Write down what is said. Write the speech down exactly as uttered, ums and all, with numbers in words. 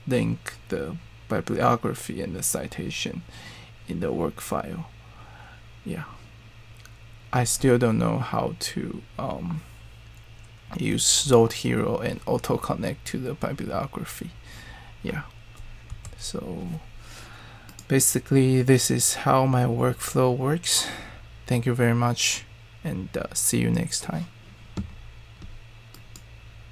link the bibliography and the citation in the work file. Yeah, I still don't know how to um, use Zotero and auto connect to the bibliography. Yeah, so basically this is how my workflow works. Thank you very much, and uh, see you next time.